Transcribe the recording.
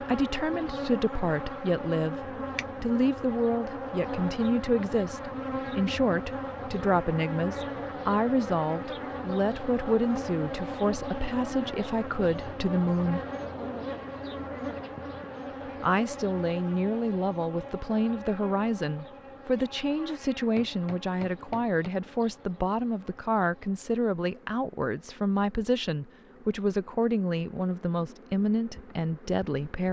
I determined to depart, yet live; to leave the world, yet continue to exist. In short, to drop enigmas, I resolved, let what would ensue, to force a passage, if I could, to the moon. I still lay nearly level with the plane of the horizon, for the change of situation which I had acquired had forced the bottom of the car considerably outwards from my position, which was accordingly one of the most imminent and deadly perils.